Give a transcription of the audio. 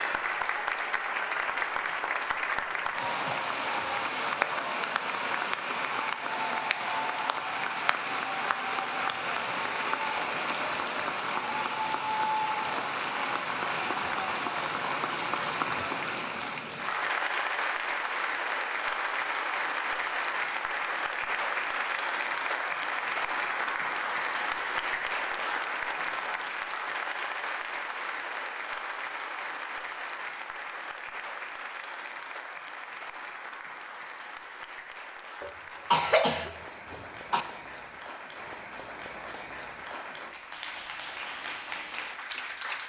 (no speech)